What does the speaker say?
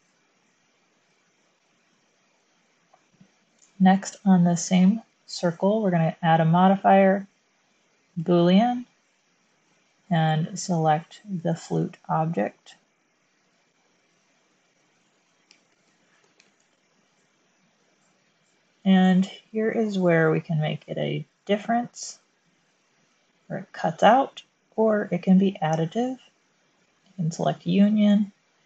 Next, on the same circle, we're going to add a modifier, Boolean, and select the flute object. And here is where we can make it a difference, where it cuts out, or it can be additive. You can select union,